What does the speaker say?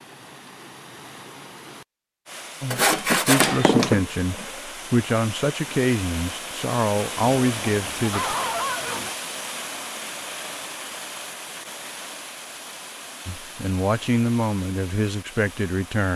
ceaseless attention, which on such occasions sorrow always gives to the and watching the moment of his expected return.